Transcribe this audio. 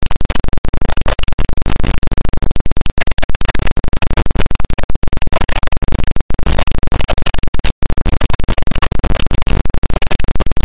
(no speech)